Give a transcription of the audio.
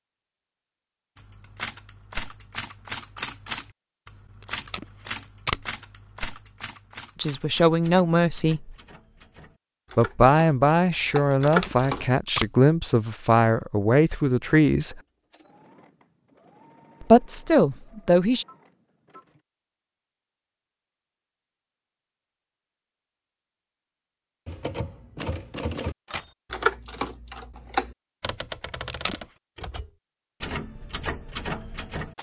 Just were showing no mercy. But by and by, sure enough, I catched a glimpse of a fire away through the trees. But still, though he